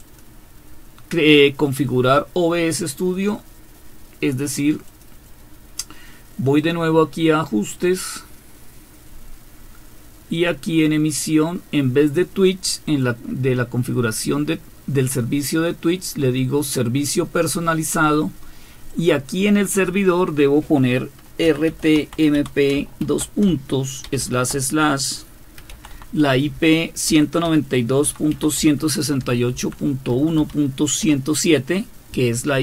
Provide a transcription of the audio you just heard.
configurar OBS Studio, es decir, voy de nuevo aquí a ajustes y aquí en emisión, en vez de Twitch, de la configuración del servicio de Twitch, le digo servicio personalizado, y aquí en el servidor debo poner rtmp // la IP 192.168.1.107, que es la